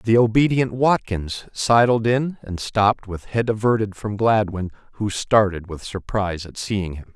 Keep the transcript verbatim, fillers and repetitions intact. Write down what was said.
The obedient Watkins sidled in and stopped with head averted from Gladwin, who started with surprise at seeing him.